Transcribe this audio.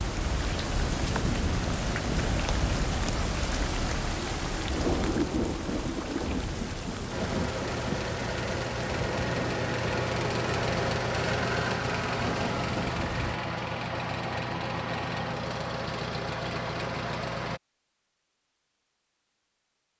(no speech)